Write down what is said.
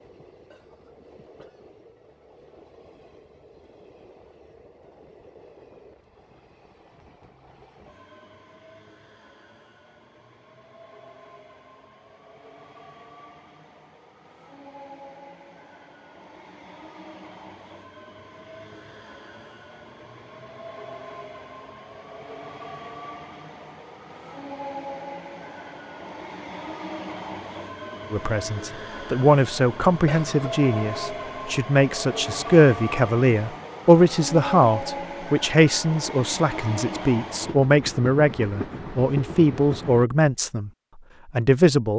Were present, that one of so comprehensive a genius should make such a scurvy cavalier, or it is the heart which hastens or slackens its beats, or makes them irregular, or enfeebles or augments them, and divisible